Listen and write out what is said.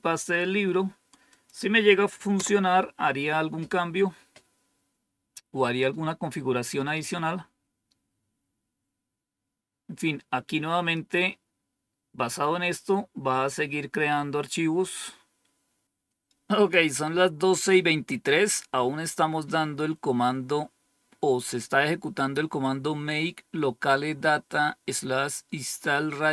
pase del libro. Si me llega a funcionar, haría algún cambio o haría alguna configuración adicional. En fin, aquí nuevamente, basado en esto, va a seguir creando archivos. Ok, son las 12:23. Aún estamos dando el comando o se está ejecutando el comando make locale data /install